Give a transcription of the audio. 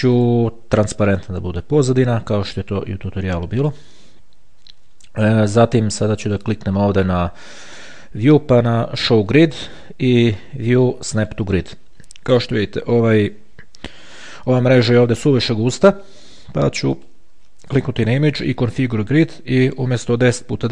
transparentna da bude pozadina, kao što je to i u tutorialu bilo. Zatim sada ću da kliknem ovdje na View pa na Show Grid i View Snap to Grid. Kao što vidite, ova mreža je ovdje suviše gusta, pa ću kliknuti na Image i Configure Grid i umjesto 10x10